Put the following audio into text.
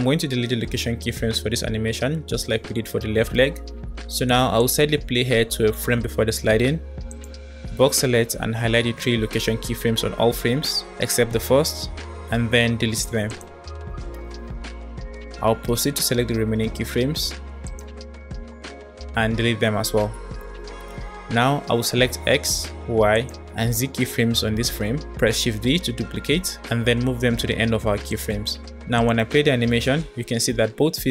I'm going to delete the location keyframes for this animation, just like we did for the left leg. So now I will set the playhead to a frame before the sliding. Box select and highlight the 3 location keyframes on all frames except the first, and then delete them. I'll proceed to select the remaining keyframes and delete them as well. Now I will select X, Y, and Z keyframes on this frame, press Shift D to duplicate, and then move them to the end of our keyframes. Now when I play the animation, you can see that both